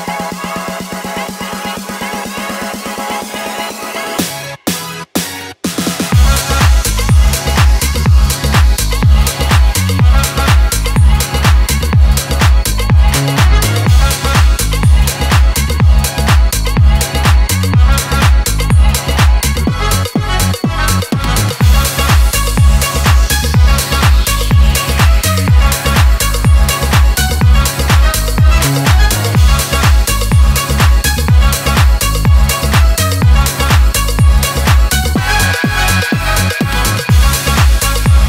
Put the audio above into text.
(no speech)